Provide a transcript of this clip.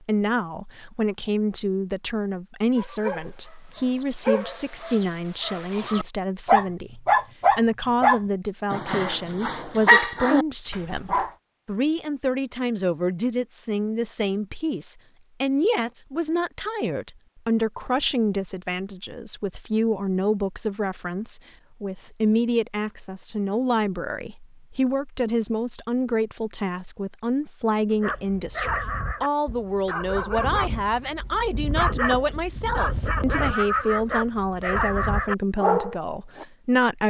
And now, when it came to the turn of any servant, he received 69 shillings instead of 70, and the cause of the defalcation was explained to him. 33 times over did it sing the same piece, and yet was not tired. Under crushing disadvantages, with few or no books of reference, with immediate access to no library, he worked at his most ungrateful task with unflagging industry. All the world knows what I have, and I do not know it myself. Into the hayfields on holidays I was often compelled to go, not out